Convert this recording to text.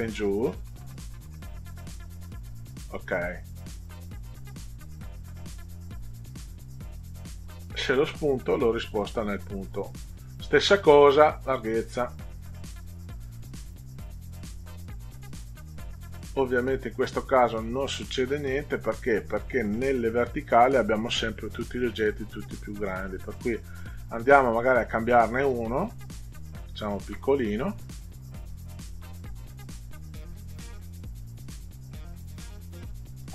in giù. Ok. Se lo spunto lo risposta nel punto. Stessa cosa, larghezza. Ovviamente in questo caso non succede niente perché nelle verticali abbiamo sempre tutti gli oggetti tutti più grandi, per cui andiamo magari a cambiarne uno, facciamo piccolino,